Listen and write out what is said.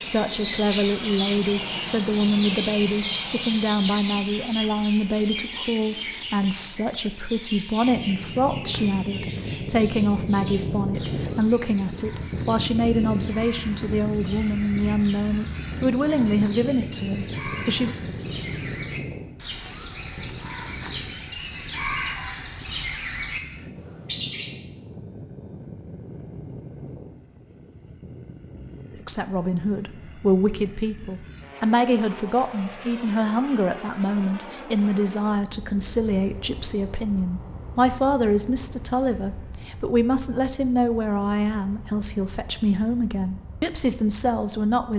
"Such a clever little lady," said the woman with the baby, sitting down by Maggie and allowing the baby to crawl. "And such a pretty bonnet and frock," she added, taking off Maggie's bonnet and looking at it, while she made an observation to the old woman and the unknown, who would willingly have given it to him, for she... except Robin Hood, were wicked people, and Maggie had forgotten even her hunger at that moment in the desire to conciliate gypsy opinion. "My father is Mr. Tulliver, but we mustn't let him know where I am, else he'll fetch me home again." Gypsies themselves were not